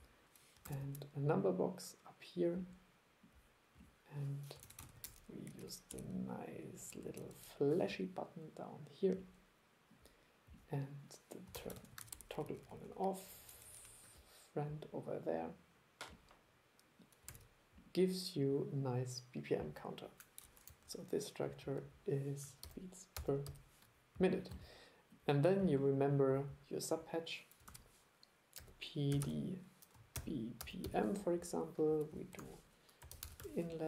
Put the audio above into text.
and a number box up here, and we use the nice little flashy button down here, and the toggle on and off friend over there gives you a nice BPM counter. So this structure is beats per minute. And then you remember your subpatch, PD BPM, for example. We do inlet